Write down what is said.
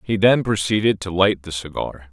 He then proceeded to light the cigar.